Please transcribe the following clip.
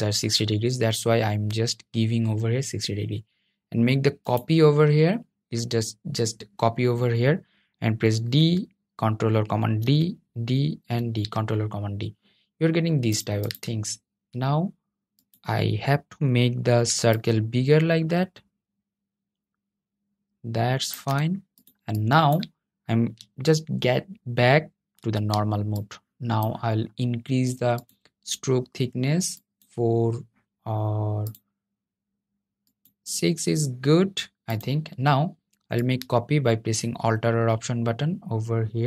are 60 degrees. That's why I'm just giving over here 60 degree, and make the copy over here is just copy over here and press D, controller command D, D and D, controller command D. You're getting these type of things. Now I have to make the circle bigger like that. That's fine. And now I'm just get back to the normal mode. Now I'll increase the stroke thickness. 4 or 6 is good, I think. Now I'll make copy by pressing Alt or Option button over here.